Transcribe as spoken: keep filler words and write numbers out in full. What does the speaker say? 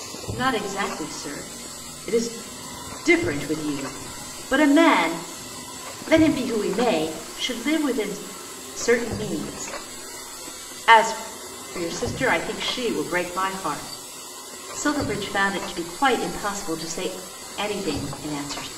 Not exactly, sir. It is different with you. But a man, let him be who he may, should live within certain means. As for your sister, I think she will break my heart. Silverbridge found it to be quite impossible to say anything in answer